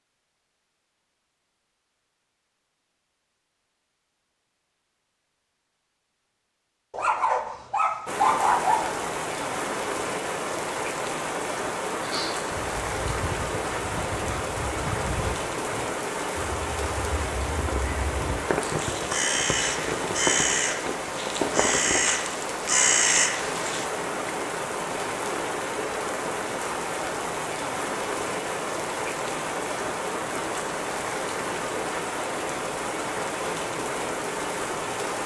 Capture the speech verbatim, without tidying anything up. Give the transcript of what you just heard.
(no speech)